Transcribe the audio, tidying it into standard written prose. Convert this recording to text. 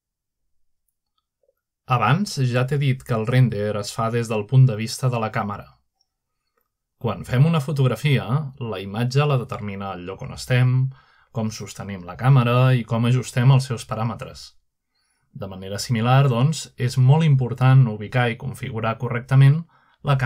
Abans ja t'he dit que el render es fa des del punt de vista de la càmera. Quan fem una fotografia, la imatge la determina el lloc on estem, com sostenim la càmera i com ajustem els seus paràmetres. De manera similar, doncs, és molt important ubicar i configurar correctament